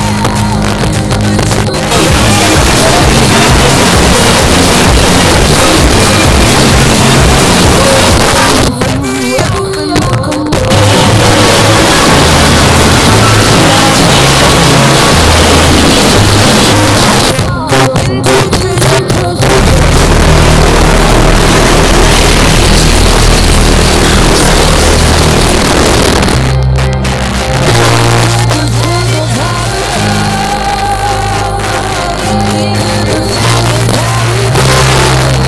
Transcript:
(no speech)